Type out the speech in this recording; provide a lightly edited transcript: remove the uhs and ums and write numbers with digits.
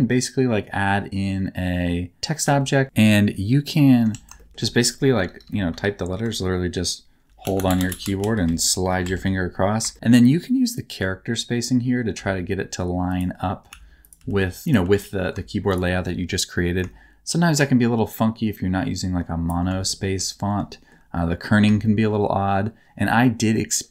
basically like add in a text object, and you can just basically like, you know, type the letters, literally just hold on your keyboard and slide your finger across. And then you can use the character spacing here to try to get it to line up with, you know, with the keyboard layout that you just created. Sometimes that can be a little funky if you're not using like a monospace font. The kerning can be a little odd, and I did experience